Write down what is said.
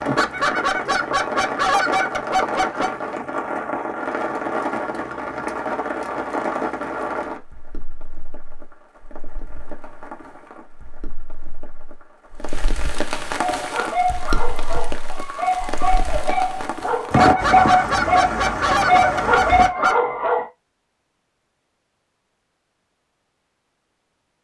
(no speech)